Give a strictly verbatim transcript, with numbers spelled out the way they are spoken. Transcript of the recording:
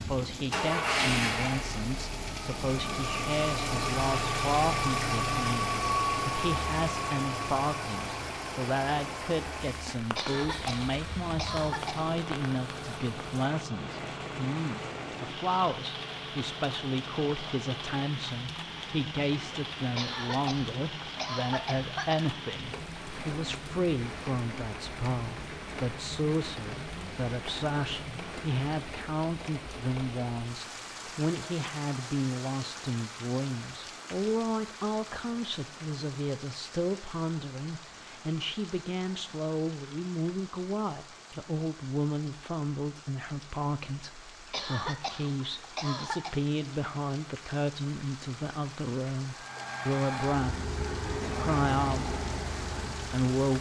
Suppose he gets some ransoms. Suppose he shares his lost bargains with me. If he has any bargains, so that I could get some food and make myself tidy enough to give ransoms. Hmm, the flowers, especially caught his attention. He gazed at them longer than at anything. He was free from that spell, that sorcery, that obsession. He had counted them once, when he had been lost in dreams. Alright, I'll come, said Elizaveta, still pondering, and she began slowly moving away. The old woman fumbled in her pocket for her keys and disappeared behind the curtain into the other room. Drew a breath, cried out, and woke